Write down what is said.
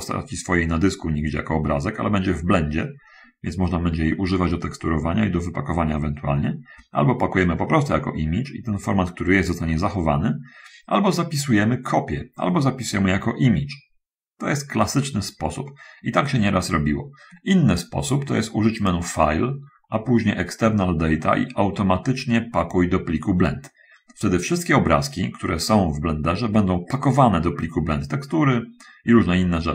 postaci swojej na dysku nigdzie jako obrazek, ale będzie w blendzie, więc można będzie jej używać do teksturowania i do wypakowania ewentualnie. Albo pakujemy po prostu jako image i ten format, który jest, zostanie zachowany, albo zapisujemy kopię, albo zapisujemy jako image. To jest klasyczny sposób i tak się nieraz robiło. Inny sposób to jest użyć menu File, a później External Data i automatycznie pakuj do pliku blend. Wtedy wszystkie obrazki, które są w Blenderze, będą pakowane do pliku blend, tekstury i różne inne rzeczy.